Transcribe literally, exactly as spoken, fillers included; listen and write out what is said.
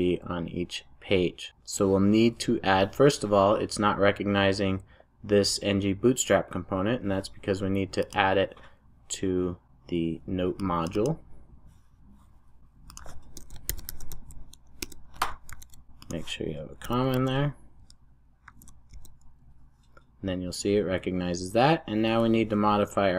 be on each page. So we'll need to add, first of all, it's not recognizing this N G Bootstrap component, and that's because we need to add it to the Note module. Make sure you have a comma in there. And then you'll see it recognizes that, and now we need to modify